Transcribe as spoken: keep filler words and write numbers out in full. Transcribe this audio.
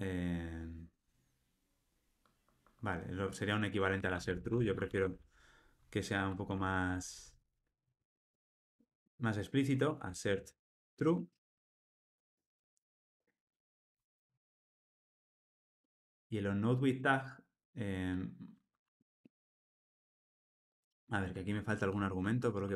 Eh, vale, eso sería un equivalente a la ser true. Yo prefiero que sea un poco más, más explícito, assert true. Y el onNode with tag, eh, a ver, que aquí me falta algún argumento, por lo que